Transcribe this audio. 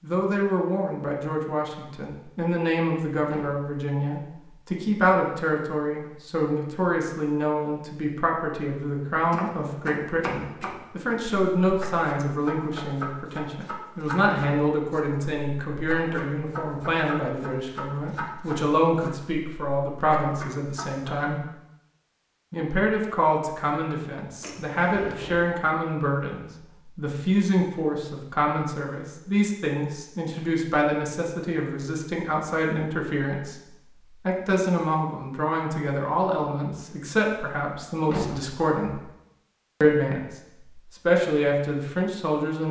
though they were warned by George Washington, in the name of the governor of Virginia, to keep out of territory so notoriously known to be property of the Crown of Great Britain, the French showed no signs of relinquishing their pretension. It was not handled according to any coherent or uniform plan by the British government, which alone could speak for all the provinces at the same time. The imperative called to common defense, the habit of sharing common burdens, the fusing force of common service, these things, introduced by the necessity of resisting outside interference, act as an amalgam drawing together all elements, except perhaps the most discordant, their advance, especially after the French soldiers